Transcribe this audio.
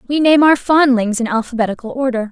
We name our fondlings in alphabetical order.